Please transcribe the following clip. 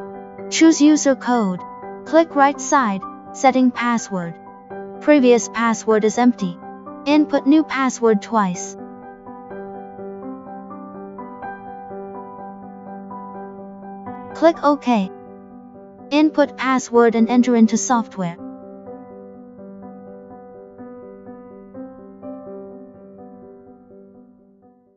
Choose user code. Click right side, setting password. Previous password is empty. Input new password twice. Click OK. Input password and enter into software.